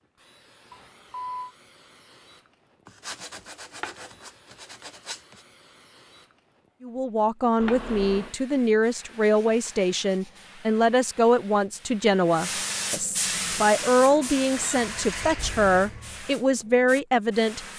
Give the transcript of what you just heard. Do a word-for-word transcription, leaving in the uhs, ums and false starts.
You will walk on with me to the nearest railway station and let us go at once to Genoa. By Earl being sent to fetch her, it was very evident